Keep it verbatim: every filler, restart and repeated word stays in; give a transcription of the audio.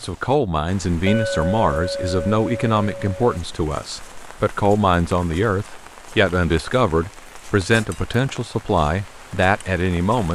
of coal mines in Venus or Mars is of no economic importance to us, but coal mines on the Earth, yet undiscovered, present a potential supply that, at any moment,